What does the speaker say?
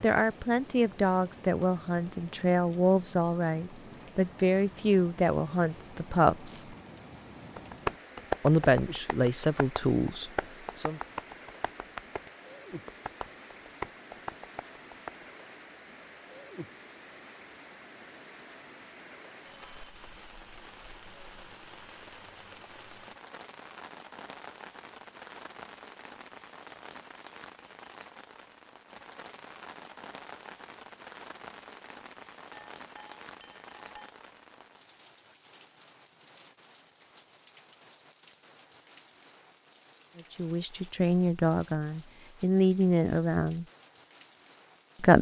There are plenty of dogs that will hunt and trail wolves all right, but very few that will hunt the pups. On the bench lay several tools. That you wish to train your dog on in leading it around.